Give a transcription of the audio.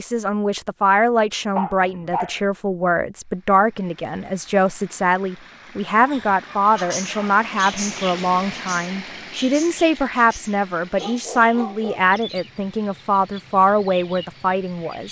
faces on which the firelight shone brightened at the cheerful words, but darkened again as Jo said sadly, "We haven't got father and shall not have him for a long time." She didn't say perhaps never, but each silently added it, thinking of father far away where the fighting was.